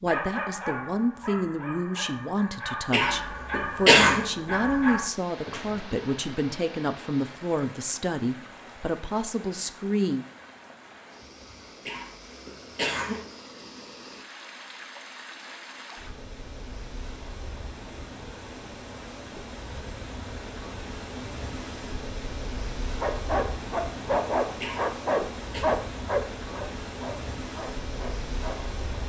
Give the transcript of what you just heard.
why that was the one thing in the room she wanted to touch, for in it she not only saw the carpet which had been taken up from the floor of the study, but a possible screen.